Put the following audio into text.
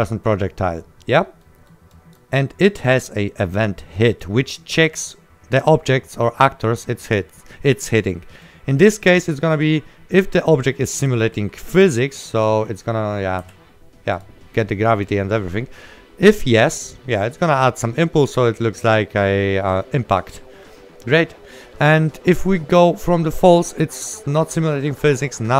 doesn't projectile. Yeah. And it has a event hit, which checks the objects or actors it's hitting. In this case, it's gonna be if the object is simulating physics, so it's gonna get the gravity and everything. If yes, it's gonna add some impulse, so it looks like a impact. Great. And if we go from the false, it's not simulating physics. Now